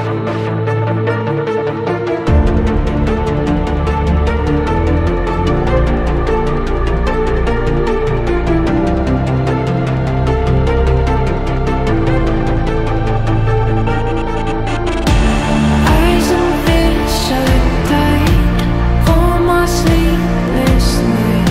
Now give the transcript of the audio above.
Eyes and fears so tight for my sleepless night.